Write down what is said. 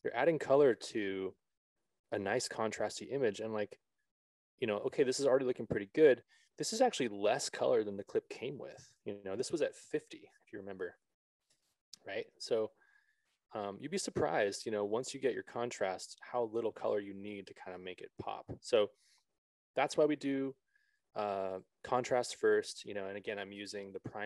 you're adding color to a nice contrasty image. And like, you know, okay, this is already looking pretty good. This is actually less color than the clip came with. You know, this was at 50, if you remember, right? So you'd be surprised, you know, once you get your contrast, how little color you need to kind of make it pop. So that's why we do contrast first, you know, and again, I'm using the prime